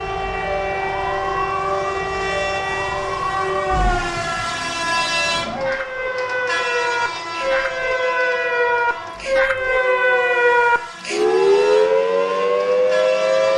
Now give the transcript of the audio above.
(no speech)